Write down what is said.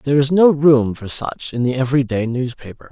There is no room for such in the everyday newspaper.